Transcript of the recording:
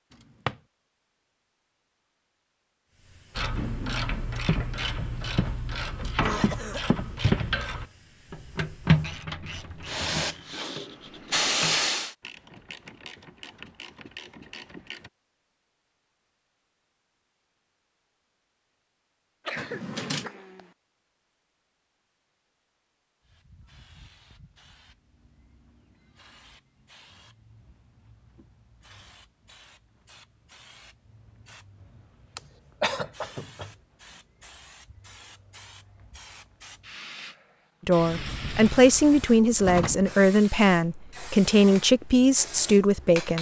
door, and placing between his legs an earthen pan containing chickpeas stewed with bacon.